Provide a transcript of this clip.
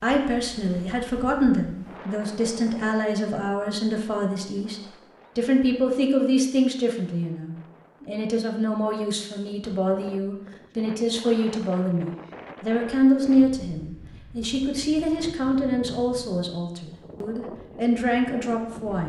I personally had forgotten them, those distant allies of ours in the farthest east. Different people think of these things differently, you know, and it is of no more use for me to bother you than it is for you to bother me. There were candles near to him, and she could see that his countenance also was altered, and drank a drop of wine.